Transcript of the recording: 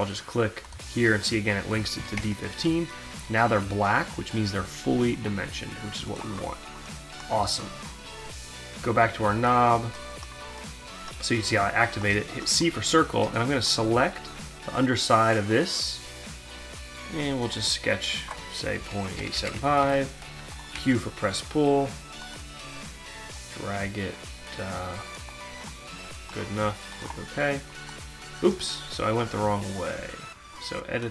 I'll just click here and see again it links it to D15. Now they're black, which means they're fully dimensioned, which is what we want. Awesome. Go back to our knob. So you see how I activate it. Hit C for circle, and I'm going to select the underside of this, and we'll just sketch, say, 0.875. Q for press pull. Drag it. Good enough. Click OK. Oops, so I went the wrong way. So edit